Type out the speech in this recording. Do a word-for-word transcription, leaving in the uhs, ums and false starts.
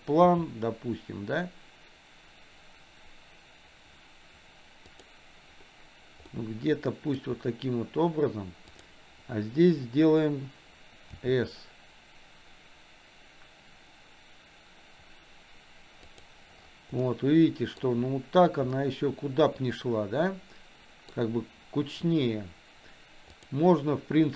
план, допустим, да? Где-то пусть вот таким вот образом. А здесь сделаем S. Вот, вы видите, что ну вот так она еще куда б не шла, да? Как бы кучнее. Можно, в принципе,